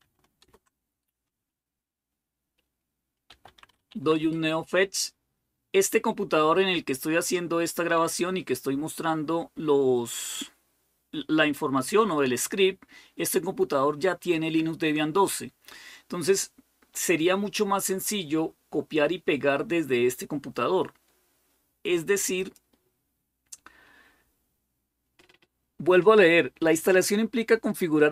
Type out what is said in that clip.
Doy un NeoFetch. Este computador en el que estoy haciendo esta grabación y que estoy mostrando la información o el script, este computador ya tiene Linux Debian 12. Entonces sería mucho más sencillo copiar y pegar desde este computador. Es decir, vuelvo a leer, la instalación implica configurar